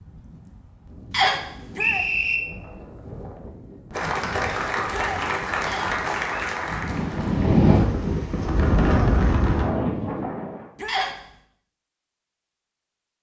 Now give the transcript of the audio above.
(no speech)